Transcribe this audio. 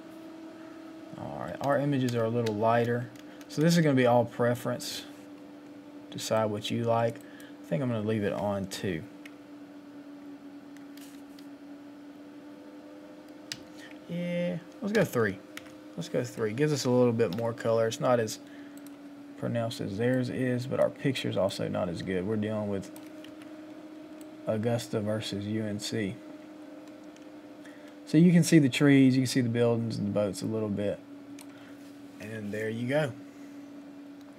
Alright, our images are a little lighter. So this is going to be all preference. Decide what you like. I think I'm going to leave it on 2. Yeah, let's go 3. Let's go 3. Gives us a little bit more color. It's not as pronounced as theirs is, but our picture's also not as good. We're dealing with Augusta versus UNC. So you can see the trees, you can see the buildings and the boats a little bit. And there you go.